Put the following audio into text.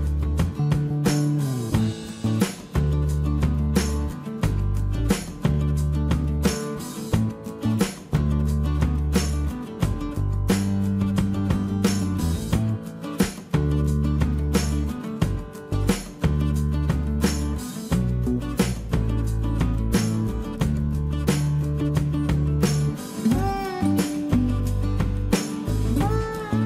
(no speech)